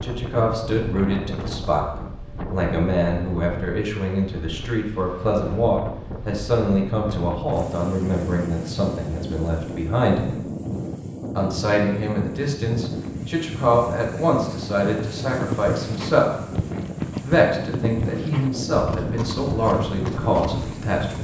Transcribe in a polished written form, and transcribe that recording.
Chichikov stood rooted to the spot, like a man who, after issuing into the street for a pleasant walk, has suddenly come to a halt on remembering that something has been left behind him. On sighting him in the distance, Chichikov at once decided to sacrifice himself, vexed to think that he himself had been so largely the cause of the catastrophe.